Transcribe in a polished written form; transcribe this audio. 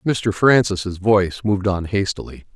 Mr. Francis's voice moved on hastily.